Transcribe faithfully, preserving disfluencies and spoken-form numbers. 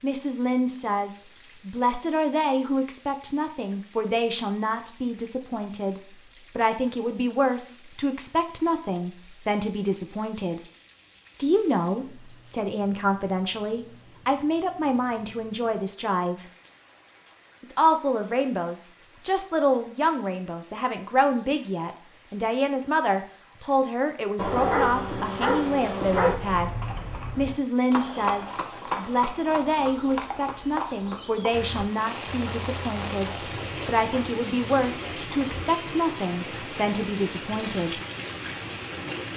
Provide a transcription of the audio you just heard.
Missus Lynde says, "Blessed are they who expect nothing, for they shall not be disappointed." But I think it would be worse to expect nothing than to be disappointed. "Do you know," said Anne confidentially, "I've made up my mind to enjoy this drive." "It's all full of rainbows, just little young rainbows that haven't grown big yet, and Diana's mother told her it was broken off a hanging lamp they once had." Missus Lynde says, "Blessed are they who expect nothing, for they shall not be disappointed." But I think it would be worse to expect nothing than to be disappointed.